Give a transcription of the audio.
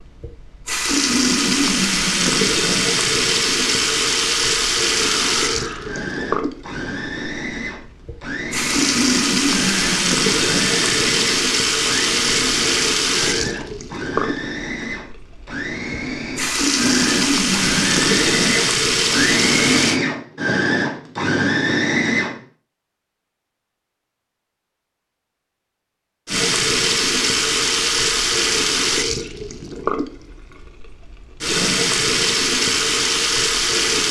(no speech)